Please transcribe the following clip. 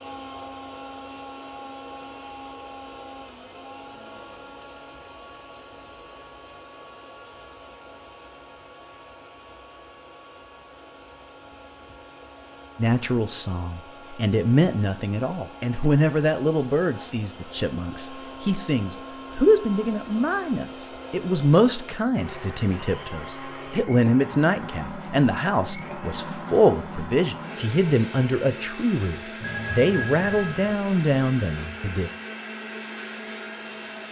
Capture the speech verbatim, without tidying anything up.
Natural song, and it meant nothing at all. And whenever that little bird sees the chipmunks, he sings, "Who's been digging up my nuts?" It was most kind to Timmy Tiptoes. It lent him its nightcap, and the house was full of provision. He hid them under a tree root. They rattled down, down, down. They did.